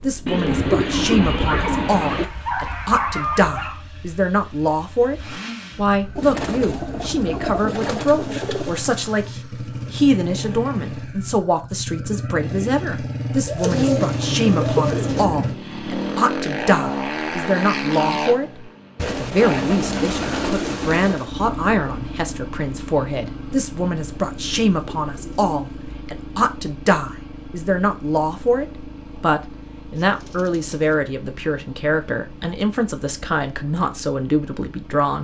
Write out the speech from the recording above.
This woman has brought shame upon us all, and ought to die. Is there not law for it? Why, look you, she may cover it with a brooch, or such like heathenish adornment, and so walk the streets as brave as ever. This woman has brought shame upon us all, and ought to die. Is there not law for it? At the very least, they should have put the brand of a hot iron on Hester Prynne's forehead. This woman has brought shame upon us all, and ought to die. Is there not law for it? But in that early severity of the Puritan character, an inference of this kind could not so indubitably be drawn.